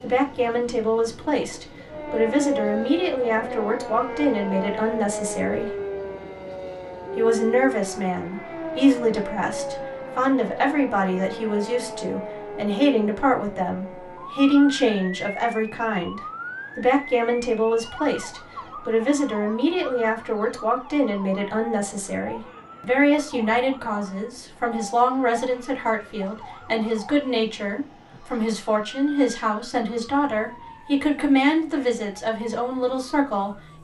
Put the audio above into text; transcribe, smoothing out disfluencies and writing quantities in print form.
The backgammon table was placed, but a visitor immediately afterwards walked in and made it unnecessary. He was a nervous man, easily depressed, fond of everybody that he was used to, and hating to part with them, hating change of every kind. The backgammon table was placed, but a visitor immediately afterwards walked in and made it unnecessary. Various united causes, from his long residence at Hartfield and his good nature, from his fortune, his house, and his daughter, he could command the visits of his own little circle